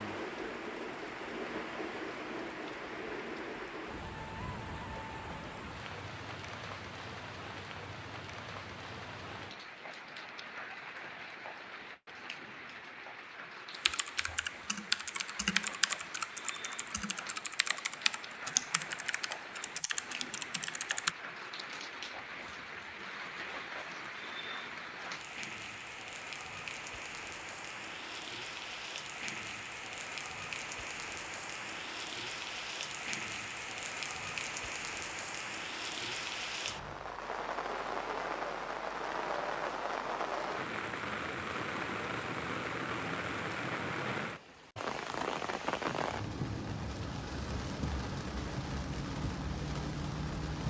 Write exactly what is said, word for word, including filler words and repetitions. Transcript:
(no speech)